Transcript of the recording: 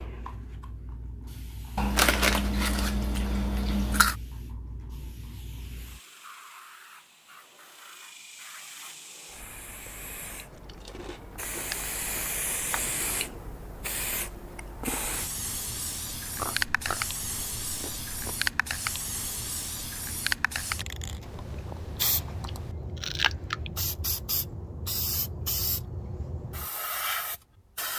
(no speech)